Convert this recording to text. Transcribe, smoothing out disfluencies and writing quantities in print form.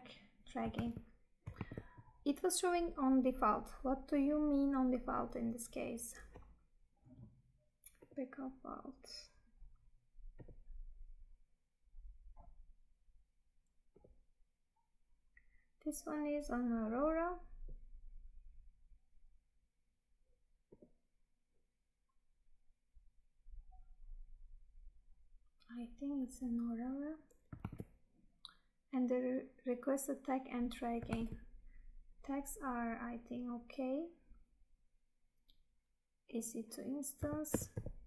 Try again. It was showing on default. What do you mean on default in this case? Backup vault. This one is on Aurora. I think it's an Aurora. And the requested tag and try again. Tags are, I think, okay. EC2 instance.